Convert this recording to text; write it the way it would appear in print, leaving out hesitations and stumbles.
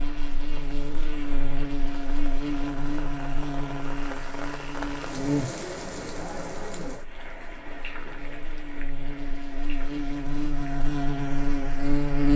(no speech)